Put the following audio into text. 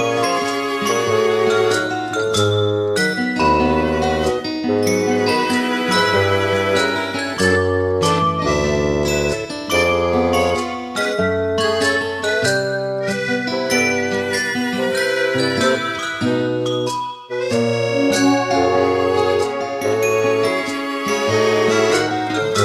(no speech)